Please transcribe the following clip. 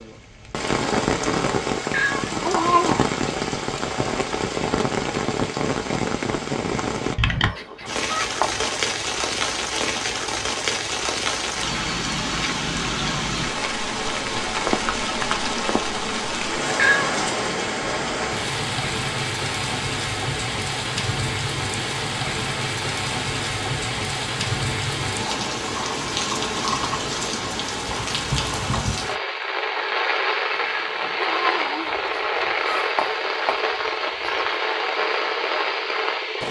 (no speech)